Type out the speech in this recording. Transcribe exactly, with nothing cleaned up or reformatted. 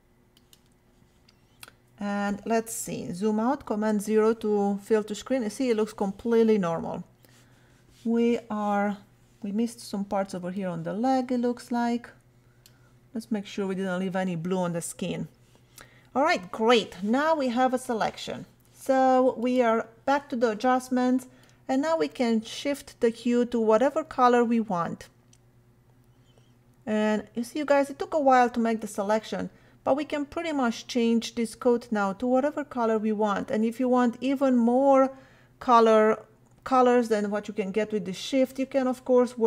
And let's see, zoom out, command zero to filter screen. You see, it looks completely normal. We are, we missed some parts over here on the leg, it looks like. Let's make sure we didn't leave any blue on the skin. All right, great. Now we have a selection. So we are back to the adjustments, and now we can shift the hue to whatever color we want. And you see, you guys, it took a while to make the selection, but we can pretty much change this coat now to whatever color we want. And if you want even more color colors than what you can get with the shift, you can of course work